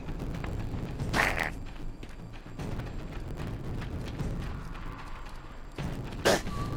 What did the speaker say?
(no speech)